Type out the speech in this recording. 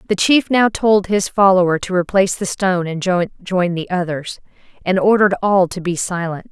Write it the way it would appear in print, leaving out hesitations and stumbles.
The chief now told his follower to replace the stone and join the others, and ordered all to be silent.